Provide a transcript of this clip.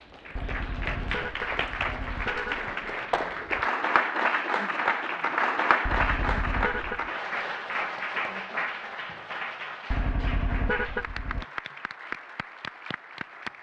(no speech)